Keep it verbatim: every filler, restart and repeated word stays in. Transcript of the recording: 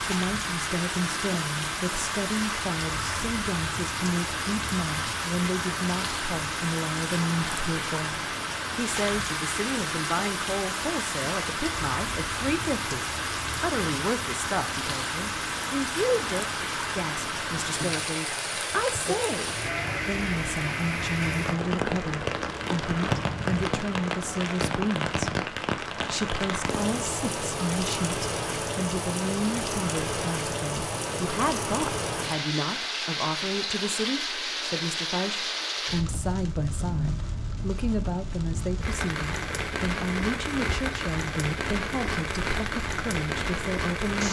The night is dark and stormy, with scudding clouds still dances to make deep march when they did not part and allow the moon to peer forth. He says that the city has been buying coal wholesale at the pit mouth at three fifty. Utterly worthless stuff, he tells me. "We used it," gasped Mister Spillikins. "I say!" Then I saw him reaching under the cover, open it, and return with the silver spoons. She placed all six on the sheet, and with a lean finger counted them. "You had thought, had you not, of offering it to the city?" said Mister Fyshe. And side by side, looking about them as they proceeded, and on reaching the churchyard gate they halted to pluck up courage before opening